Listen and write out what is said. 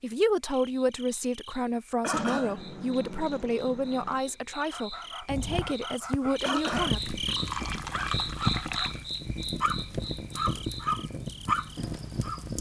If you were told you were to receive the Crown of Frost tomorrow, you would probably open your eyes a trifle and take it as you would a new cab.